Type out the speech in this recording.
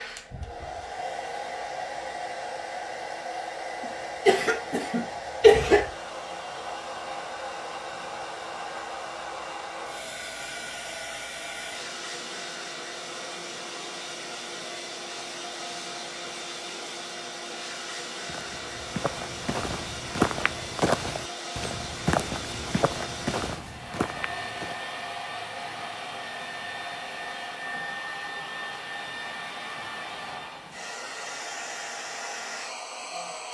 (no speech)